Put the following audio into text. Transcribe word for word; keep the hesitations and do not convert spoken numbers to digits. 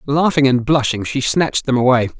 Laughing and blushing, she snatched them away.